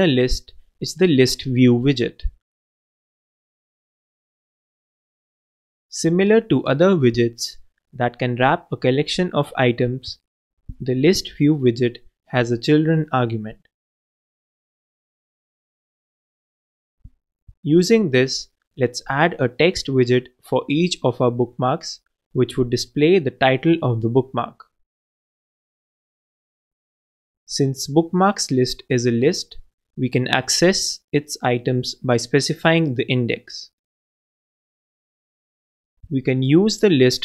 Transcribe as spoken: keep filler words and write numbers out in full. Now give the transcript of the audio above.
the list is the list view widget. Similar to other widgets that can wrap a collection of items, the list view widget has a children argument. Using this, let's add a text widget for each of our bookmarks, which would display the title of the bookmark. Since bookmarks list is a list, we can access its items by specifying the index. We can use the list